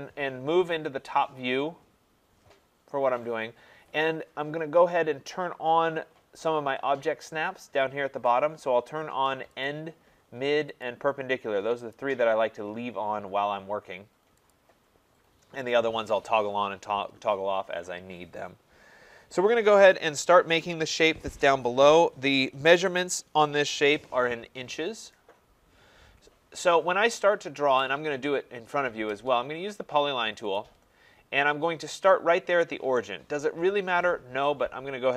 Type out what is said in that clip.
and move into the top view for what I'm doing. And I'm going to go ahead and turn on some of my object snaps down here at the bottom. So I'll turn on end, mid, and perpendicular. Those are the 3 that I like to leave on while I'm working. And the other ones I'll toggle on and toggle off as I need them. So we're going to go ahead and start making the shape that's down below. The measurements on this shape are in inches. So when I start to draw, and I'm going to do it in front of you as well, I'm going to use the polyline tool, and I'm going to start right there at the origin. Does it really matter? No, but I'm going to go ahead